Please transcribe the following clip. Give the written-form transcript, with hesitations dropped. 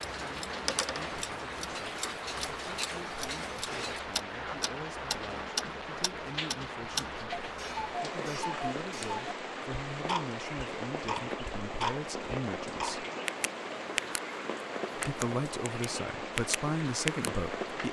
Hit the lights over the side, but spying the second boat, he